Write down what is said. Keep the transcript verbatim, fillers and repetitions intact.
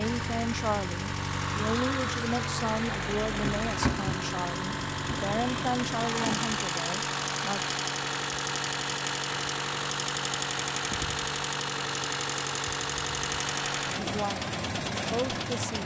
fan Charlie, the only legitimate son of Lord Linnaeus Clancharlie, Baron Clancharlie and Hunterville, not of Watford, both deceased.